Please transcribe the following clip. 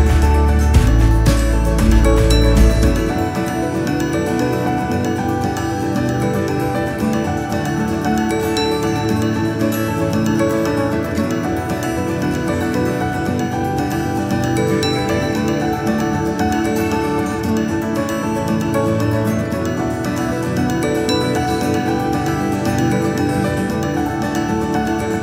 (no speech)